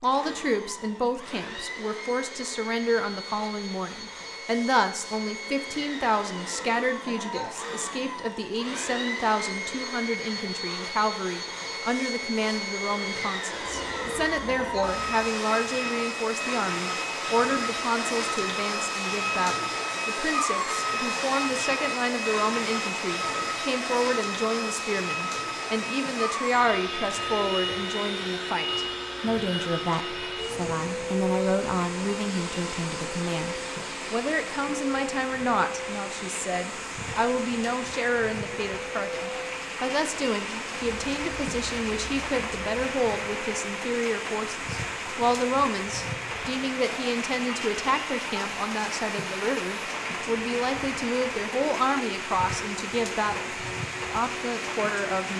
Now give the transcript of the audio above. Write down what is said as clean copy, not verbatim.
All the troops in both camps were forced to surrender on the following morning, and thus only 15,000 scattered fugitives escaped of the 87,200 infantry and cavalry under the command of the Roman consuls. The Senate, therefore, having largely reinforced the army, ordered the consuls to advance and give battle. The princeps, who formed the second line of the Roman infantry, came forward and joined the spearmen, and even the triarii pressed forward and joined in the fight. "No danger of that," said I, and then I rode on, leaving him to attend to the command. "Whether it comes in my time or not," Melchus said, "I will be no sharer in the fate of Carthage." By thus doing, he obtained a position which he could the better hold with his inferior forces, while the Romans, deeming that he intended to attack their camp on that side of the river, would be likely to move their whole army across and to give battle. Off the quarter of